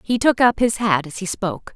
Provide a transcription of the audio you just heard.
He took up his hat as he spoke.